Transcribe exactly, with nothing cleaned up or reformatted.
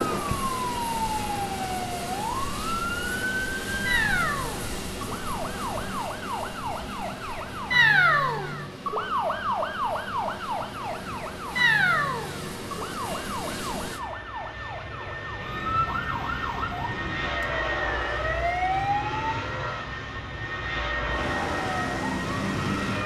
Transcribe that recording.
(no speech)